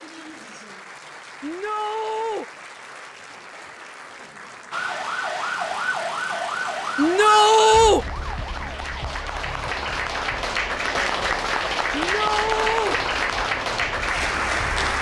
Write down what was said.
No! No!